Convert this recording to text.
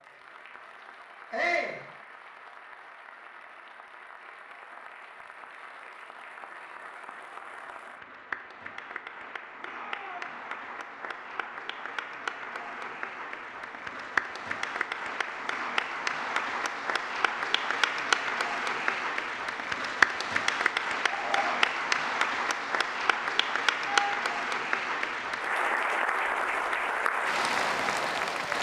Hey!